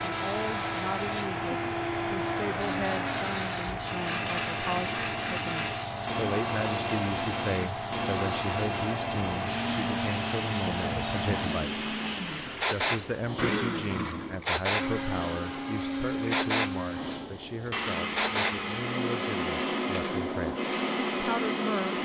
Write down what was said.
An old, nodding negress, whose sable head burned in the sun like a paused piping. Her late Majesty used to say that when she heard these tunes, she became for the moment a Jacobite. Just as the Empress Eugenie, at the height of her power, used curtly to remark that she herself was the only legitimist left in France. Powdered myrrh